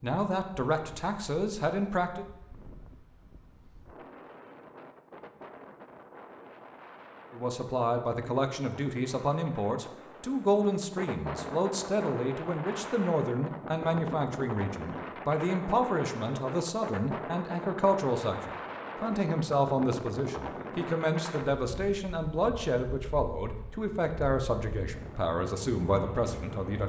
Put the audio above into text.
Now that direct taxes had in practice... was supplied by the collection of duties upon imports, two golden streams flowed steadily to enrich the northern and manufacturing region by the impoverishment of the southern and agricultural section. Planting himself on this position, he commenced the devastation and bloodshed which followed to effect our subjugation. Powers assumed by the President of the United